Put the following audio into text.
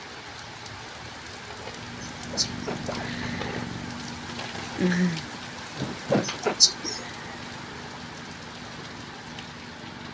(no speech)